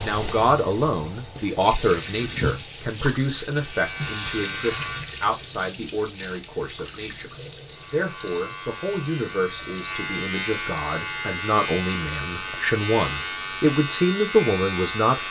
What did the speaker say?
Now God alone, the author of nature, can produce an effect into existence outside the ordinary course of nature. Therefore, the whole universe is to the image of God, and not only man. Section 1. It would seem that the woman was not